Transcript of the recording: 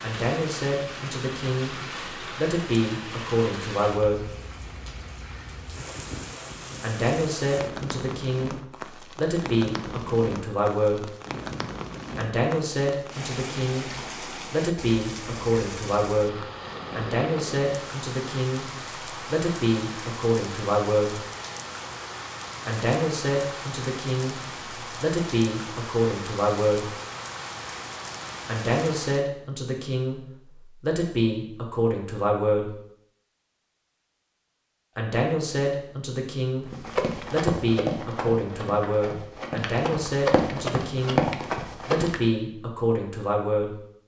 And Daniel said unto the king, Let it be according to thy word. And Daniel said unto the king, Let it be according to thy word. And Daniel said unto the king, Let it be according to thy word. And Daniel said unto the king, Let it be according to thy word. And Daniel said unto the king, Let it be according to thy word. And Daniel said unto the king, Let it be according to thy word. And Daniel said unto the king, Let it be according to thy word. And Daniel said unto the king, Let it be according to thy word.